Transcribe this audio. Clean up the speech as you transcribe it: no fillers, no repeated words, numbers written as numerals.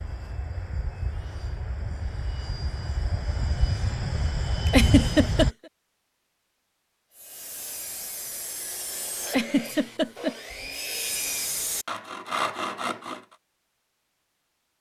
(no speech)